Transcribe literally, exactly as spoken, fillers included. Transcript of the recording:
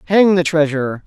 hang the treasure.